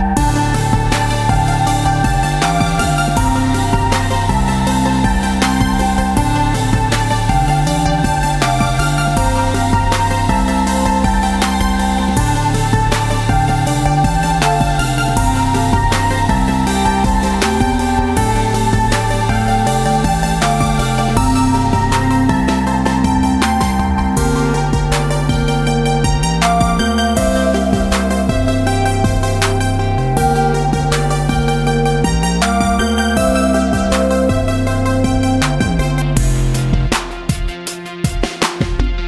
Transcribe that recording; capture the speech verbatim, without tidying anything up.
(no speech)